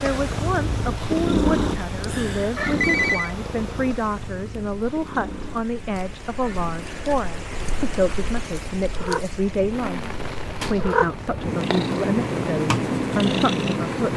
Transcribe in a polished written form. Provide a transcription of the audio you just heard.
There was once a poor woodcutter who lived with his wife and 3 daughters in a little hut on the edge of a large forest. He filled with matters connected with everyday life, pointing out such as are useful and necessary, and such as are put